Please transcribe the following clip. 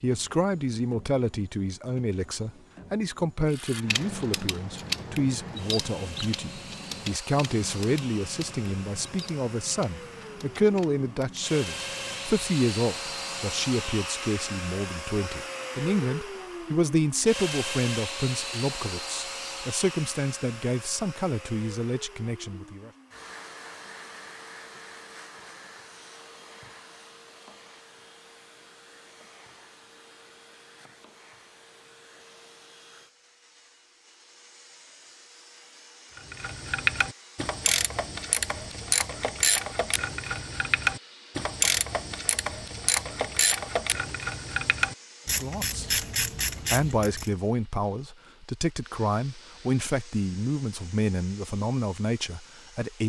He ascribed his immortality to his own elixir and his comparatively youthful appearance to his water of beauty, his countess readily assisting him by speaking of her son, a colonel in the Dutch service, 50 years old, while she appeared scarcely more than 20. In England, he was the inseparable friend of Prince Lobkowitz, a circumstance that gave some colour to his alleged connection with the Russians. And by his clairvoyant powers, detected crime, or in fact the movements of men and the phenomena of nature, at any